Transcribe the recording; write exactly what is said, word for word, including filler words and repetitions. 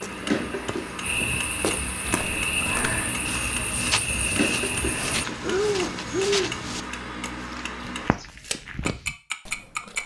(no speech)